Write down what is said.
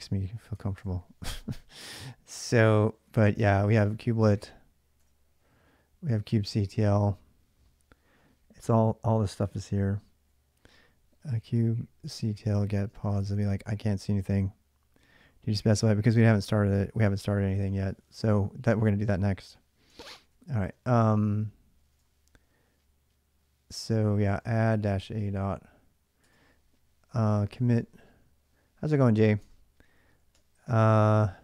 makes me feel comfortable. So, but yeah, we have kubelet, we have kubectl. It's all this stuff is here. Kubectl get pods. I'll be like, I can't see anything. Do you specify? Because we haven't started it. We haven't started anything yet. So that we're going to do that next. All right. So yeah, add -a dot. Commit. How's it going, Jay?